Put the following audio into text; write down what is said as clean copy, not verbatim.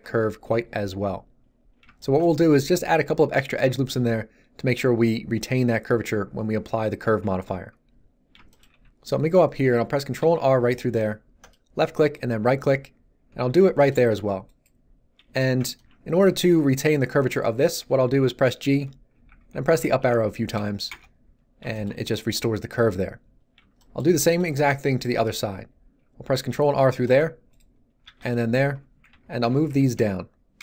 curve quite as well. So what we'll do is just add a couple of extra edge loops in there to make sure we retain that curvature when we apply the curve modifier. So let me go up here and I'll press Ctrl and R right through there, left click and then right click, and I'll do it right there as well. And in order to retain the curvature of this, what I'll do is press G and press the up arrow a few times, and it just restores the curve there. I'll do the same exact thing to the other side. I'll press Ctrl and R through there, and then there, and I'll move these down.